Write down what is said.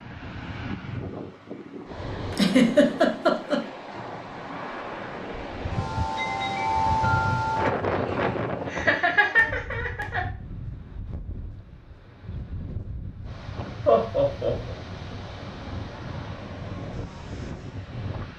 (no speech)